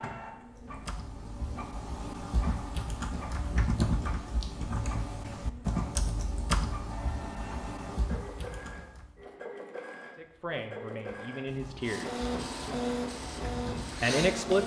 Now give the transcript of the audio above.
Frank remained even in his tears. An inexplicable